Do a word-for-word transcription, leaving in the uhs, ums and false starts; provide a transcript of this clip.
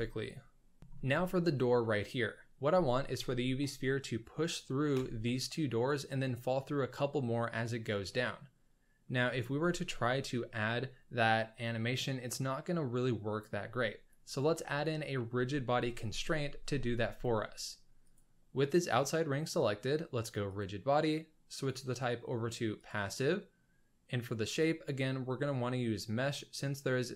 quickly. Now for the door right here. What I want is for the U V sphere to push through these two doors and then fall through a couple more as it goes down. Now, if we were to try to add that animation, it's not going to really work that great. So let's add in a rigid body constraint to do that for us. With this outside ring selected, let's go rigid body, switch the type over to passive. And for the shape, again, we're going to want to use mesh since there is